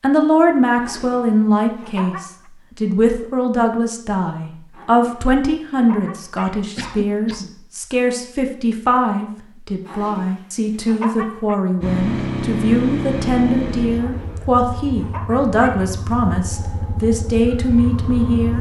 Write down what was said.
And the Lord Maxwell in like case did with Earl Douglas die. Of 20 Scottish spears, scarce 55 did fly. See to the quarry went, to view the tender deer. Quoth he, Earl Douglas promised this day to meet me here.